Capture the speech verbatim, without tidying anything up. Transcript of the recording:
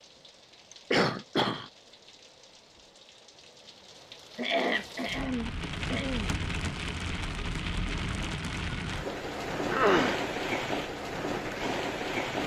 (no speech)